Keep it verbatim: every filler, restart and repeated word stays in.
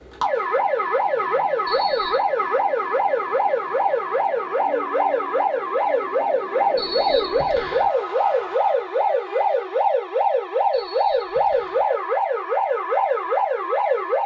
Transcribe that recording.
(no speech)